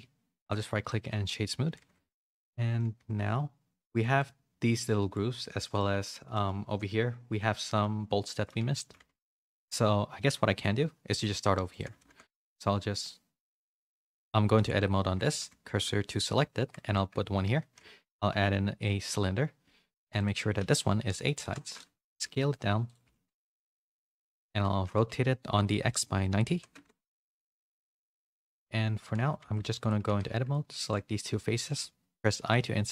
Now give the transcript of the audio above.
I'll just right click and shade smooth. And now we have these little grooves, as well as over here, we have some bolts that we missed. So I guess what I can do is to just start over here. So I'm going to edit mode on this, cursor to selected, and I'll put one here. I'll add in a cylinder and make sure that this one is 8 sides. Scale it down, and I'll rotate it on the X by 90. And for now, I'm just going to go into edit mode, select these 2 faces, press I to insert.